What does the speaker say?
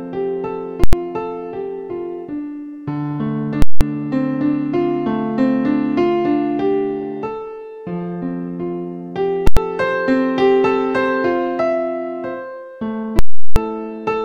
(no speech)